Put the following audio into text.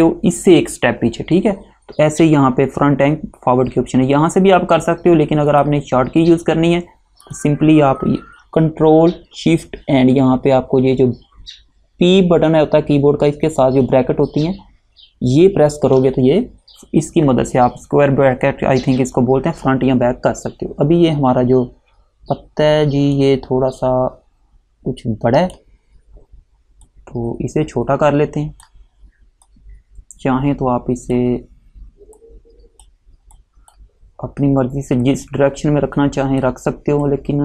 हो इससे एक स्टेप पीछे, ठीक है। तो ऐसे यहाँ पे फ्रंट एंड फॉरवर्ड की ऑप्शन है, यहाँ से भी आप कर सकते हो, लेकिन अगर आपने शॉर्ट की यूज़ करनी है तो सिंपली आप कंट्रोल शिफ्ट एंड यहाँ पे आपको ये जो पी बटन है होता है कीबोर्ड का, इसके साथ जो ब्रैकेट होती हैं ये प्रेस करोगे तो ये इसकी मदद से आप स्क्वायर ब्रैकेट आई थिंक इसको बोलते हैं, फ्रंट या बैक कर सकते हो। अभी ये हमारा जो पत्ता है जी ये थोड़ा सा कुछ बड़ा है तो इसे छोटा कर लेते हैं, चाहें तो आप इसे अपनी मर्ज़ी से जिस डायरेक्शन में रखना चाहें रख सकते हो, लेकिन